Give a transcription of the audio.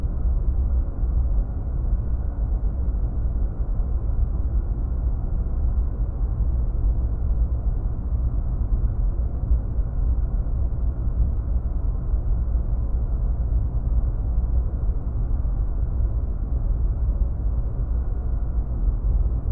(no speech)